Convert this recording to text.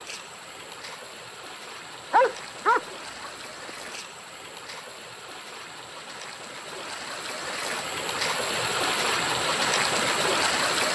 (no speech)